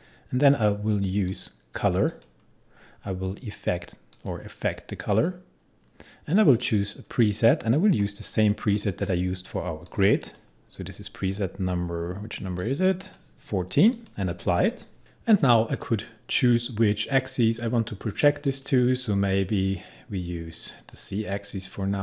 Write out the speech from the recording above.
And then I will use color. I will effect the color. And I will choose a preset, and I will use the same preset that I used for our grid. So this is preset number, which number is it? 14, and apply it. And now I could choose which axes I want to project this to. So maybe we use the Z axis for now.